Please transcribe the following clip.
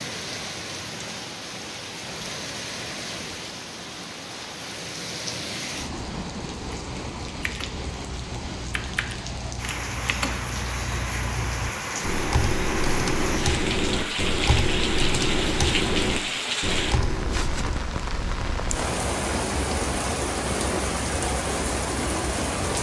(no speech)